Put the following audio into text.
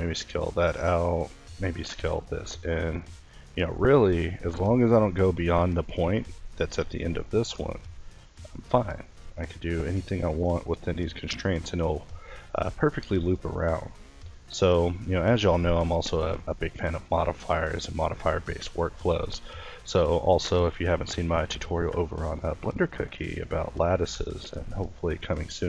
Maybe scale that out. Maybe scale this in. You know, really, as long as I don't go beyond the point that's at the end of this one, I'm fine. I can do anything I want within these constraints, and it'll perfectly loop around. So, you know, as y'all know, I'm also a big fan of modifiers and modifier-based workflows. So also, if you haven't seen my tutorial over on Blender Cookie about lattices, and hopefully coming soon